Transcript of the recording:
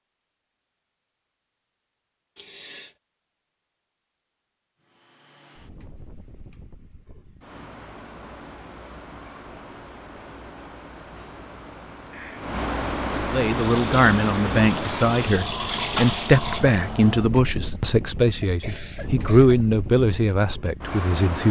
Laid the little garment on the bank beside her, and stepped back into the bushes. Expatiated, he grew in nobility of aspect with his enthusiasm.